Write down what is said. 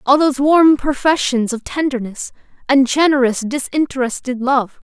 all those warm professions of tenderness and generous disinterested love.